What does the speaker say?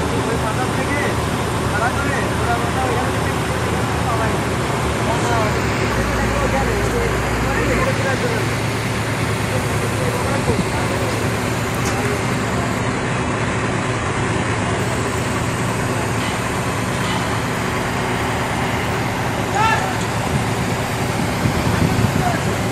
(no speech)